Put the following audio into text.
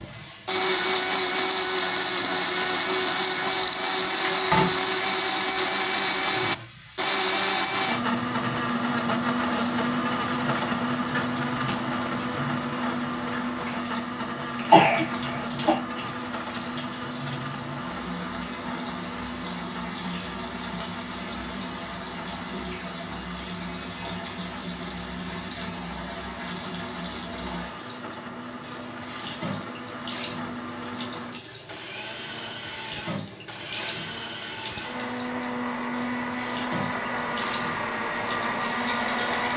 (no speech)